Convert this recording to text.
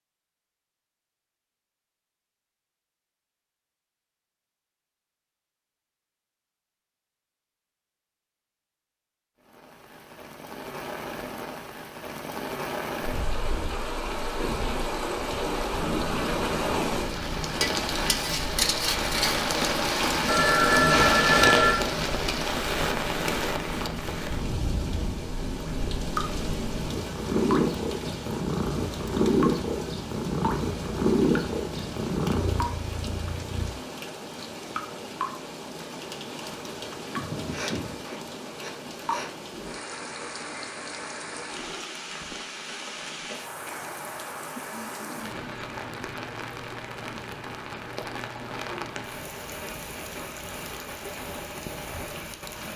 (no speech)